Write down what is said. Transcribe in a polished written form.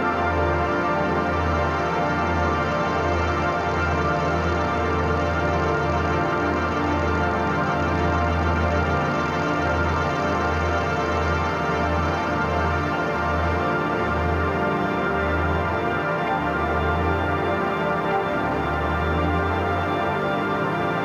(no speech)